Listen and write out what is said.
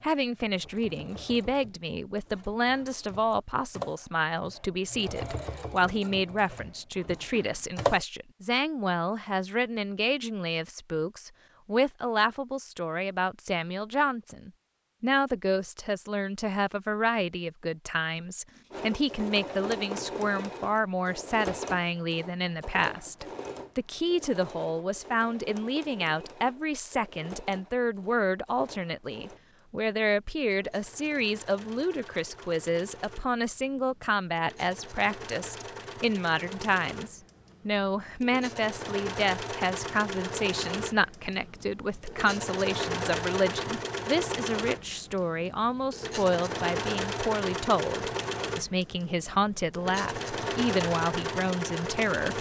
Having finished reading, he begged me, with the blandest of all possible smiles, to be seated, while he made reference to the treatise in question. Zangwill has written engagingly of spooks, with a laughable story about Samuel Johnson. Now the ghost has learned to have a variety of good times, and he can make the living squirm far more satisfyingly than in the past. The key to the whole was found in leaving out every second and third word alternately, where there appeared a series of ludicrous quizzes upon a single combat as practiced in modern times. No, manifestly death has compensations not connected with the consolations of religion. This is a rich story almost spoiled by being poorly told, thus making his haunted laugh, even while he groans in terror.